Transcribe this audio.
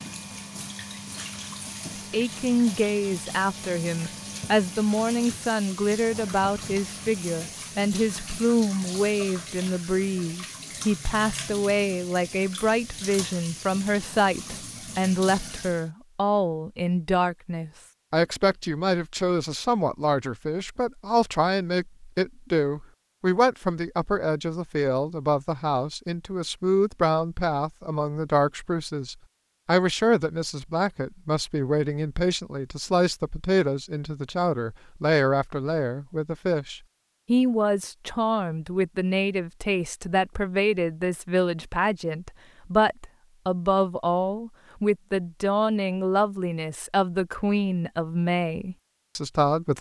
Aching gaze after him as the morning sun glittered about his figure and his plume waved in the breeze. He passed away like a bright vision from her sight and left her all in darkness. I expect you might have chose a somewhat larger fish, but I'll try and make it do. We went from the upper edge of the field above the house into a smooth brown path among the dark spruces. I was sure that Mrs. Blackett must be waiting impatiently to slice the potatoes into the chowder, layer after layer, with the fish. He was charmed with the native taste that pervaded this village pageant, but, above all, with the dawning loveliness of the Queen of May. Mrs. Todd, with